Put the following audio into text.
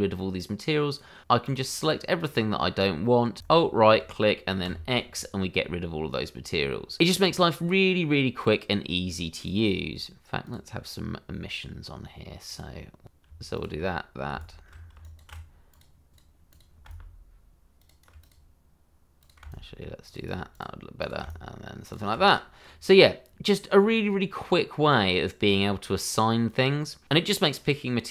rid of all these materials, I can just select everything that I don't want, Alt right click and then X, and we get rid of all of those materials. It just makes life really, really quick and easy to use. In fact, let's have some emissions on here. So we'll do that. Actually, let's do that. That would look better. And then something like that. So yeah, just a really, really quick way of being able to assign things. And it just makes picking materials